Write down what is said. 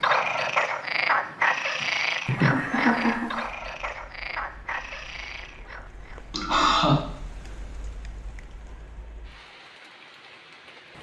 (no speech)